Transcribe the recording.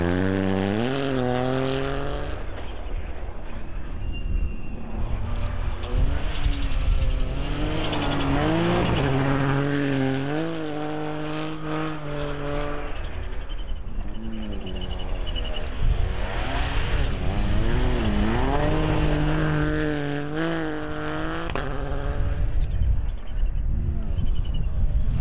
(no speech)